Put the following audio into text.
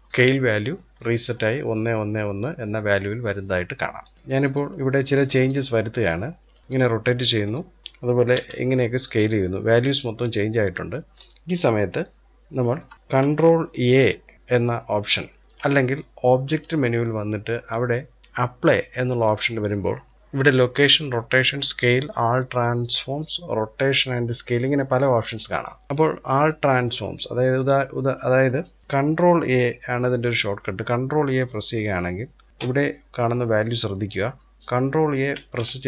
Scale value റീസെറ്റായി 111 എന്ന വാല്യൂവിൽ വരുന്നതായിട്ട് കാണാം. ഞാനിപ്പോൾ ഇവിടെ ചില ചേഞ്ചസ് വരുത്തുകയാണ്. ഇങ്ങനെ റൊട്ടേറ്റ് ചെയ്യുന്നു, അതുപോലെ ഇങ്ങനെയൊക്കെ സ്കെയിൽ ചെയ്യുന്നു. വാല്യൂസ് മൊത്തം ചേഞ്ച് ആയിട്ടുണ്ട്. ഈ സമയത്ത് നമ്മൾ കൺട്രോൾ എ എന്ന ഓപ്ഷൻ അല്ലെങ്കിൽ ഓബ്ജക്റ്റ് മെനുവിൽ വന്നിട്ട് അവിടെ അപ്ലൈ എന്നുള്ള ഓപ്ഷനിൽ വരുമ്പോൾ ഇവിടെ location, rotation, scale, all transforms, rotation and scale ഇങ്ങനെ പല ഓപ്ഷൻസ് കാണാം. അപ്പോൾ ആൾ ട്രാൻസ്ഫോംസ് അതായത് കൺട്രോൾ എ ആണ് ഇതിൻ്റെ ഒരു short cut. Control A press ചെയ്യുകയാണെങ്കിൽ ഇവിടെ കാണുന്ന വാല്യൂ ശ്രദ്ധിക്കുക. Control A press